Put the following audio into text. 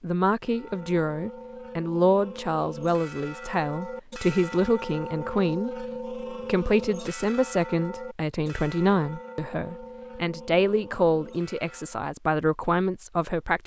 The Marquis of Douro and Lord Charles Wellesley's Tale to his Little King and Queen, completed December 2nd, 1829, to her, and daily called into exercise by the requirements of her practice.